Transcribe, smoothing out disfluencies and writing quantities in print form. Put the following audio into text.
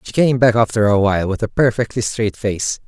She came back after a while with a perfectly straight face.